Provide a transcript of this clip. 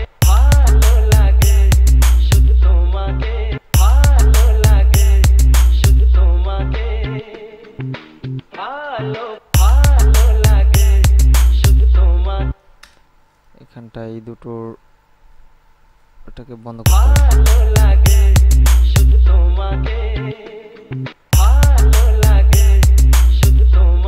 এখানটায় দুটো এটাকে বন্ধ করতে হবে। ভালো লাগে শুধু তোমাকে